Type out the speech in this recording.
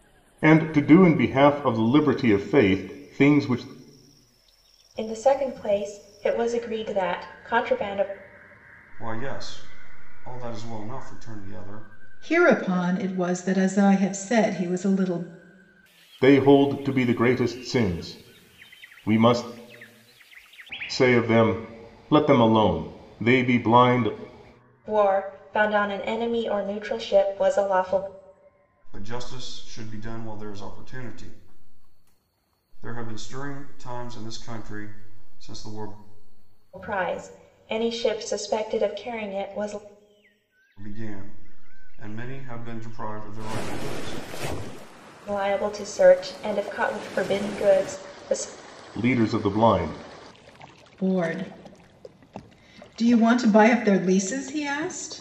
and to do in behalf of the liberty of faith things which... In the second place, it was agreed that contraband of... Why, yes, all that is well enough, returned the other. Hereupon it was that, as I have said, he was a little... They hold to be the greatest sins. We must say of them, let them alone, they be blind. War, found on an enemy or neutral ship, was a lawful... But justice should be done while there is opportunity. There have been stirring times in this country since the war... Prize. Any ship suspected of carrying it was... began, and many have been deprived of their rightful goods. Liable to search, and if caught with forbidden goods, the... Leaders of the blind. Bored. Do you want to buy up their leases, he asked?